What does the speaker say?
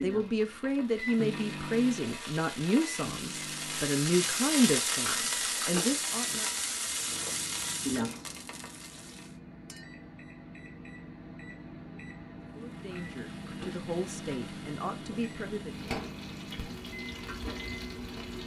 They will be afraid that he may be praising not new songs, but a new kind of song, and this ought not... danger to the whole state, and ought to be prohibited.